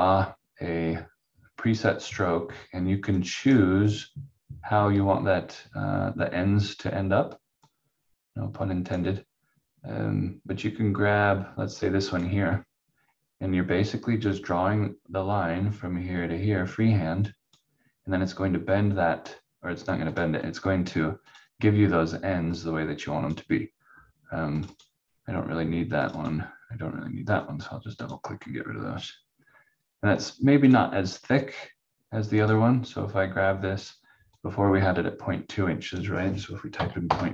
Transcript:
a preset stroke, and you can choose how you want that the ends to end up. No pun intended. But you can grab, let's say this one here, and you're basically just drawing the line from here to here freehand, and then it's going to bend that, or it's not going to bend it, it's going to give you those ends the way that you want them to be. I don't really need that one. I don't really need that one, so I'll just double click and get rid of those. And that's maybe not as thick as the other one. So if I grab this, before we had it at 0.2 inches, right? So if we type in